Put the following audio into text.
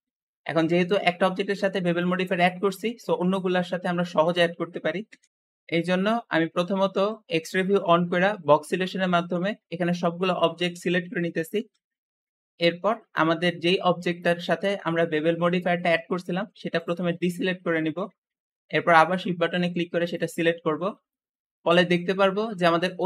এখন যেহেতু একটা অবজেক্টের সাথে বেবেল মডিফায়ার অ্যাড করছি, সো অন্যগুলোর সাথে আমরা সহজে অ্যাড করতে পারি। এই জন্য আমি প্রথমত এক্সট্রা ভিউ অন করে বক্স সিলেকশনের মাধ্যমে এখানে সবগুলো অবজেক্ট সিলেক্ট করে নিতেছি। এরপর আমাদের যেই অবজেক্টটার সাথে আমরা বেবেল মডিফায়ারটা অ্যাড করছিলাম সেটা প্রথমে ডিসিলেক্ট করে নিব। এরপর আবার শিফট বাটনে ক্লিক করে সেটা সিলেক্ট করব। ফলে দেখতে পারবো যে আমাদের